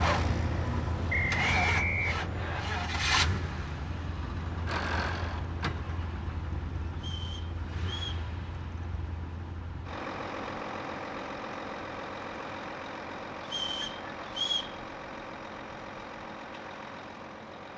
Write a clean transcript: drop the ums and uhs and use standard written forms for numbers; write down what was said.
(no speech)